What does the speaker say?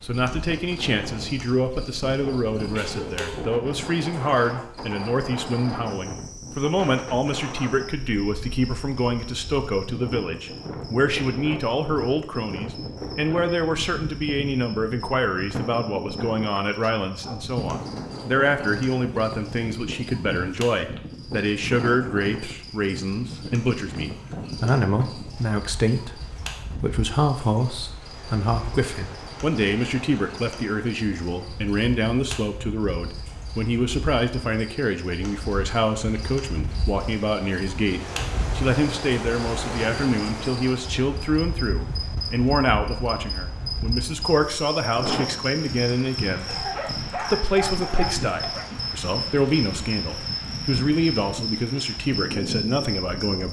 So not to take any chances, he drew up at the side of the road and rested there, though it was freezing hard and a northeast wind howling. For the moment, all Mr. Tebrick could do was to keep her from going into Stokoe to the village, where she would meet all her old cronies, and where there were certain to be any number of inquiries about what was going on at Rylands and so on. Thereafter, he only brought them things which she could better enjoy. That is, sugar, grapes, raisins, and butcher's meat. An animal, now extinct, which was half horse and half griffin. One day, Mr. Tebrick left the earth as usual and ran down the slope to the road, when he was surprised to find a carriage waiting before his house and a coachman walking about near his gate. She let him stay there most of the afternoon till he was chilled through and through, and worn out with watching her. When Mrs. Cork saw the house, she exclaimed again and again, "The place was a pigsty." Herself, there will be no scandal. He was relieved also because Mr. Tebrick had said nothing about going